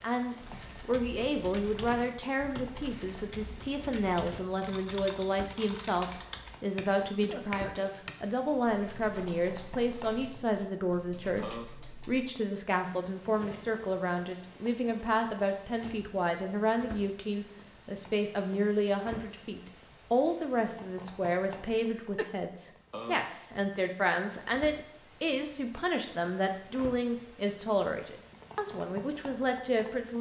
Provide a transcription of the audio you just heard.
And were he able, he would rather tear him to pieces with his teeth and nails than let him enjoy the life he himself is about to be deprived of. A double line of carbineers, placed on each side of the door of the church, reached to the scaffold and formed a circle around it, leaving a path about 10 feet wide, and around the guillotine a space of nearly 100 feet. All the rest of the square was paved with heads. Yes, answered Franz, and it is to punish them that duelling is tolerated. As one which was led to